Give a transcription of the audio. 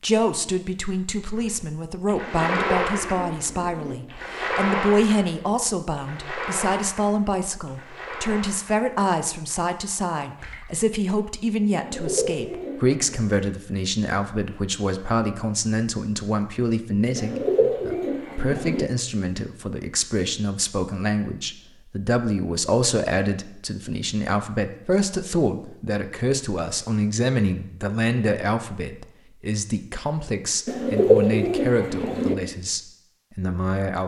Joe stood between two policemen with a rope bound about his body spirally, and the boy Henny, also bound, beside his fallen bicycle, turned his ferret eyes from side to side, as if he hoped even yet to escape. Greeks converted the Phoenician alphabet, which was partly consonantal, into one purely phonetic, a perfect instrument for the expression of spoken language. The W was also added to the Phoenician alphabet. First thought that occurs to us on examining the Landa alphabet is the complex and ornate character of the letters. In the Maya alphabet,